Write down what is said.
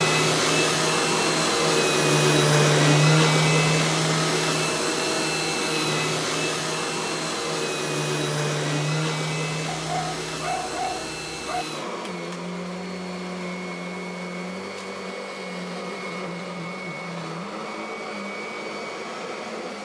(no speech)